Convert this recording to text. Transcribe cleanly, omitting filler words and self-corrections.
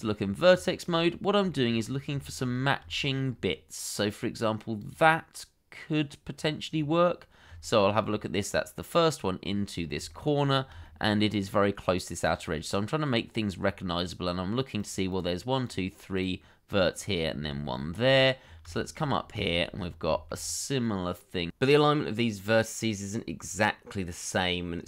To look in vertex mode, what I'm doing is looking for some matching bits. So for example, that could potentially work. So I'll have a look at this. That's the first one into this corner, and it is very close to this outer edge. So I'm trying to make things recognizable, and I'm looking to see, well, there's 1, 2, 3 verts here, and then 1 there. So let's come up here, and we've got a similar thing. But the alignment of these vertices isn't exactly the same, and